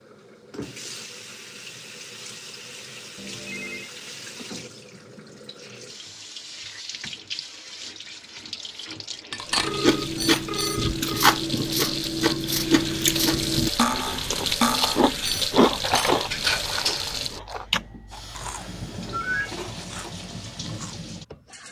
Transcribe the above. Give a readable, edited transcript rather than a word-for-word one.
(no speech)